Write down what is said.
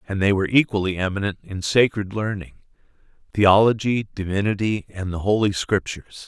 and they were equally eminent in sacred learning, theology, divinity, and the Holy Scriptures.